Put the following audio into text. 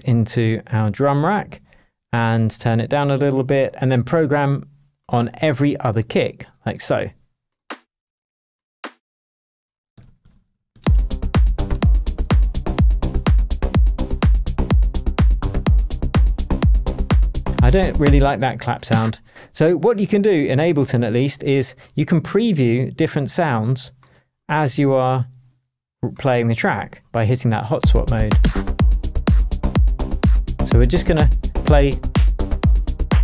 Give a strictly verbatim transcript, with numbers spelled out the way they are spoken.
into our drum rack and turn it down a little bit, and then program on every other kick, like so. I don't really like that clap sound. So what you can do in Ableton at least is you can preview different sounds as you are playing the track by hitting that hot swap mode. So we're just gonna play